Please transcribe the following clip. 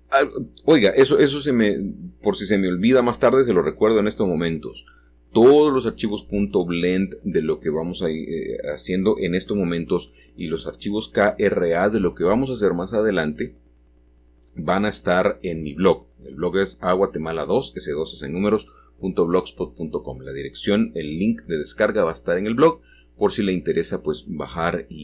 Oiga, eso por si se me olvida más tarde, se lo recuerdo en estos momentos. Todos los archivos .blend de lo que vamos a ir haciendo en estos momentos y los archivos KRA de lo que vamos a hacer más adelante van a estar en mi blog. El blog es aguatemala2, S2 es en números, .blogspot.com. La dirección, el link de descarga va a estar en el blog por si le interesa pues bajar y